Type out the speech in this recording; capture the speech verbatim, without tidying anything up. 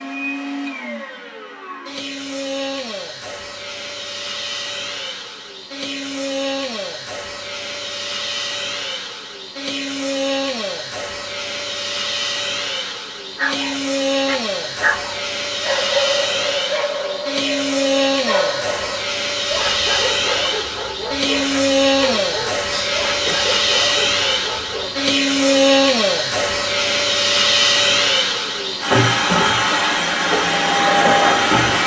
(no speech)